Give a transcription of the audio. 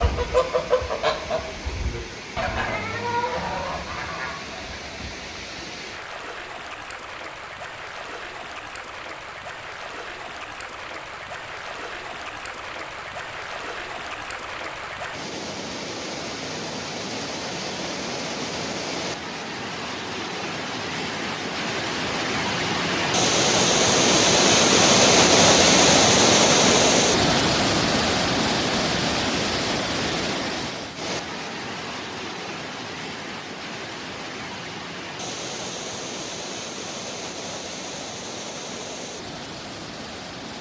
(no speech)